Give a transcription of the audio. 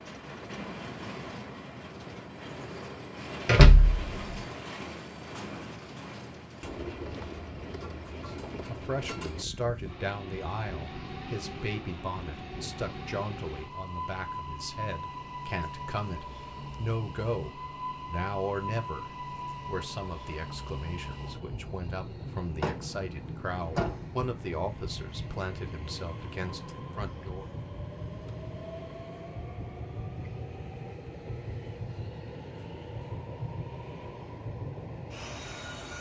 A freshman started down the aisle, his baby bonnet stuck jauntily on the back of his head. "Can't come it," "No go," "Now or never," were some of the exclamations which went up from the excited crowd. One of the officers planted himself against the front door.